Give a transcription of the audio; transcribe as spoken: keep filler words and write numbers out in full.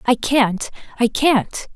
I can't, I can't.